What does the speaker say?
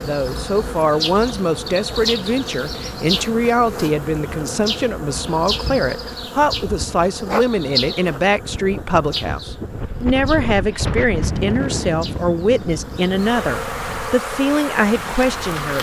Though so far one's most desperate adventure into reality had been the consumption of a small claret, hot with a slice of lemon in it, in a backstreet public house. Never have experienced in herself or witnessed in another the feeling I had questioned her